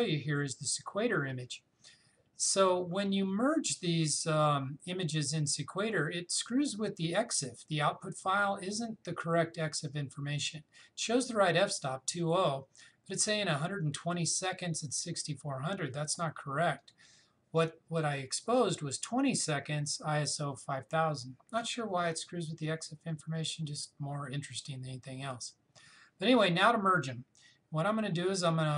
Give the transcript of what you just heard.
you here is the Sequator image. So when you merge these images in Sequator, it screws with the EXIF. The output file isn't the correct EXIF information. It shows the right f-stop, 2.0, but it's saying 120 seconds at 6400. That's not correct. What I exposed was 20 seconds, ISO 5000. Not sure why it screws with the EXIF information, just more interesting than anything else. But anyway, now to merge them. What I'm going to do is I'm going